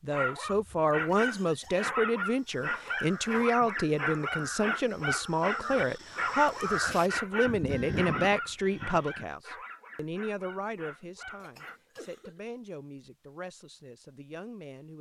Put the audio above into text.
Though, so far, one's most desperate adventure into reality had been the consumption of a small claret, hot with a slice of lemon in it, in a backstreet public house. Than any other writer of his time, set to banjo music the restlessness of the young man who